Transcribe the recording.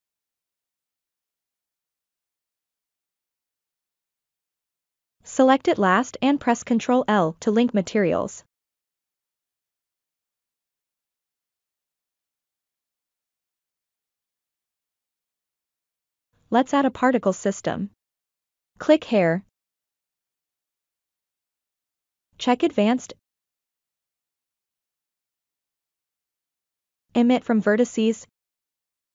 Select it last and press Ctrl L to link materials. Let's add a particle system. Click Hair. Check Advanced. Emit from vertices.